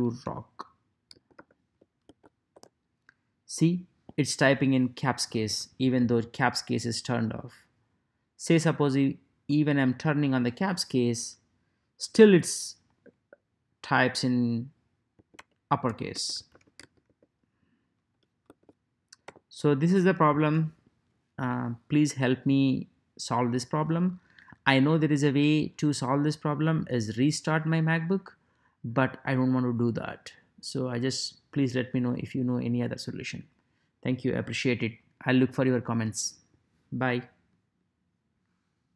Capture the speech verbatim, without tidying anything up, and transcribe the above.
rock. See, it's typing in caps case even though caps case is turned off. Say suppose even I'm turning on the caps case, still it's types in uppercase. So this is the problem. Uh, please help me solve this problem. I know there is a way to solve this problem is restart my MacBook, but I don't want to do that. So I just please let me know if you know any other solution. Thank you. I appreciate it. I'll look for your comments. Bye.